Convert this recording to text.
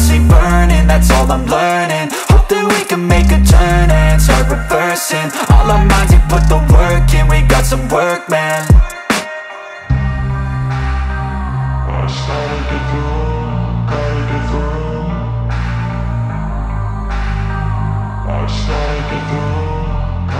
constantly burning, that's all I'm learning. Hope that we can make a turn and start reversing all our minds, we put the work in, we got some work, man. Gotta get through, gotta get through. I just gotta get through.